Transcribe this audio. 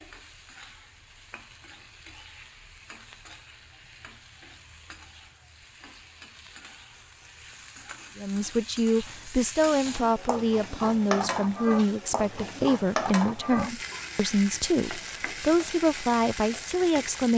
Which you bestow improperly upon those from whom you expect a favor in return. Persons, too, those who reply by silly exclamations